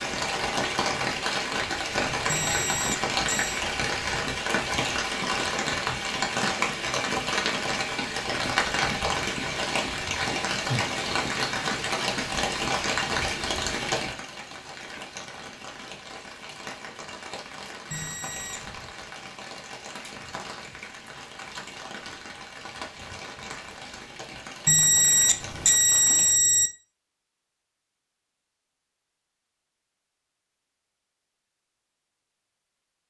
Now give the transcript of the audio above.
(no speech)